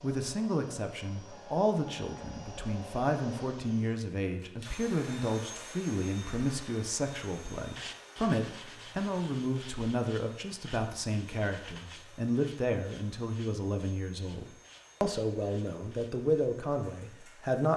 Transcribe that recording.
With a single exception, all the children between 5 and 14 years of age appear to have indulged freely in promiscuous sexual play. From it, Hemmo removed to another of just about the same character, and lived there until he was 11 years old. Also well known that the widow Conway had not